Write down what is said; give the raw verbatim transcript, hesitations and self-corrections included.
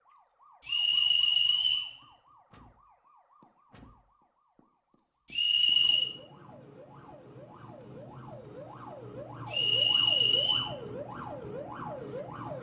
(no speech)